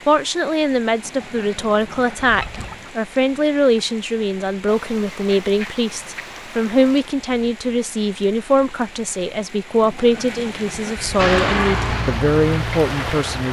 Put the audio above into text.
Fortunately, in the midst of the rhetorical attack, our friendly relations remained unbroken with the neighbouring priests, from whom we continued to receive uniform courtesy as we cooperated in cases of sorrow and need. A very important person